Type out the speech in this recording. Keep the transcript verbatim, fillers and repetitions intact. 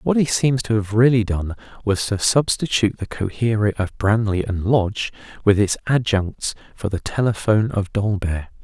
What he seems to have really done was to substitute the coherer of Branly and Lodge with its adjuncts for the telephone of Dolbear.